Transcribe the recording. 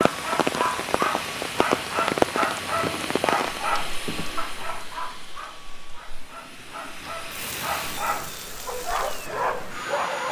(no speech)